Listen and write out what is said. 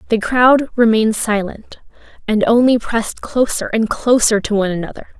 The crowd remained silent, and only pressed closer and closer to one another.